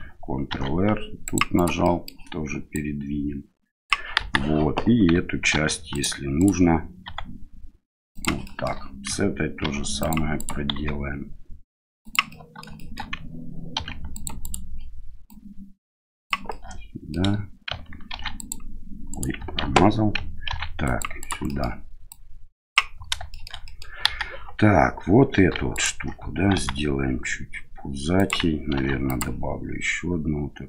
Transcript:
Ctrl-R. Тут нажал. Тоже передвинем. Вот. И эту часть, если нужно, вот так. С этой то же самое проделаем. Сюда. Ой, промазал. Так, сюда. Так, вот эту вот штуку, да, сделаем чуть пузатей. Наверное, добавлю еще одну вот